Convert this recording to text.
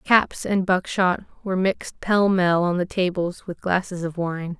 Caps and buckshot were mixed pell-mell on the tables with glasses of wine.